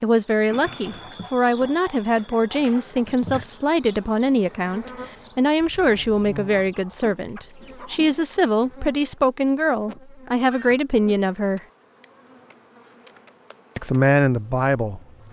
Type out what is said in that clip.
It was very lucky, for I would not have had poor James think himself slighted upon any account, and I am sure she will make a very good servant. She is a civil, pretty-spoken girl. I have a great opinion of her." Like the man in the Bible,